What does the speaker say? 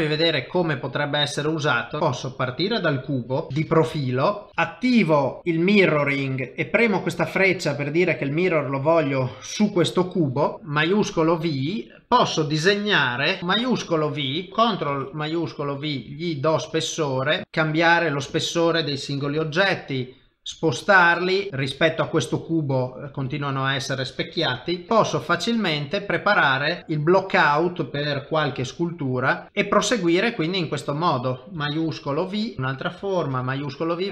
vedere come potrebbe essere usato, posso partire dal cubo di profilo, attivo il mirroring e premo questa freccia per dire che il mirror lo voglio su questo cubo, maiuscolo V, posso disegnare maiuscolo V, CTRL maiuscolo V, gli do spessore, cambiare lo spessore dei singoli oggetti, spostarli rispetto a questo cubo, continuano a essere specchiati. Posso facilmente preparare il blockout per qualche scultura e proseguire quindi in questo modo, maiuscolo V, un'altra forma, maiuscolo V,